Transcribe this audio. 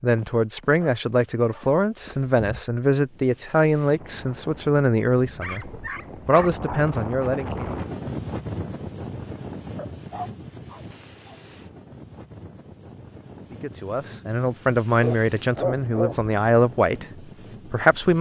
Then towards spring, I should like to go to Florence and Venice and visit the Italian lakes and Switzerland in the early summer. But all this depends on your letting Kate. Be good to us, and an old friend of mine married a gentleman who lives on the Isle of Wight. Perhaps we